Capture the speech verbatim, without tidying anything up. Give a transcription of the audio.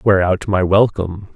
where out my welcome.